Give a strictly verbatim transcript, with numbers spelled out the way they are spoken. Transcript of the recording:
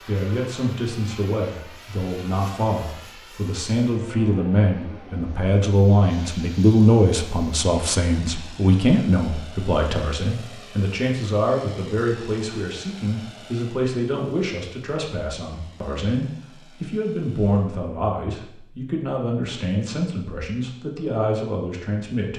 They are yet some distance away, though not far, for the sandaled feet of the men and the pads of the lions make little noise upon the soft sands. "We can't know," replied Tarzan, "and the chances are that the very place we are seeking is a place they don't wish us to trespass on." "Tarzan, if you had been born without eyes, you could not understand sense impressions that the eyes of others transmit